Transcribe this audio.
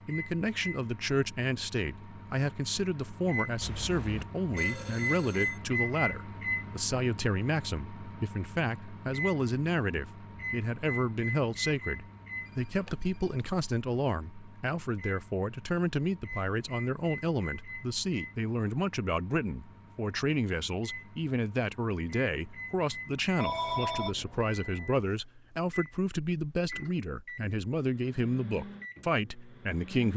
In the connection of the church and state, I have considered the former as subservient only and relative to the latter, a salutary maxim, if in fact, as well as in narrative, it had ever been held sacred. They kept the people in constant alarm. Alfred, therefore, determined to meet the pirates on their own element, the sea. They learned much about Britain, for trading vessels, even at that early day, crossed the Channel. Much to the surprise of his brothers, Alfred proved to be the best reader, and his mother gave him the book, Fight and the King